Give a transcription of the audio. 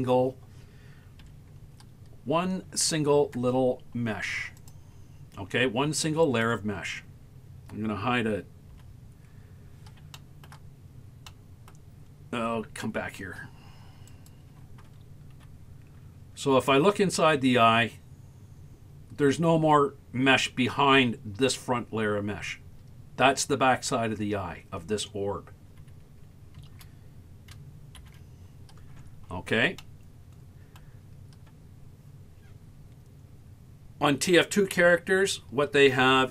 single little mesh. Okay, one single layer of mesh. I'm going to hide it. Oh, come back here. So if I look inside the eye, there's no more mesh behind this front layer of mesh. That's the back side of the eye of this orb. Okay. On TF2 characters, what they have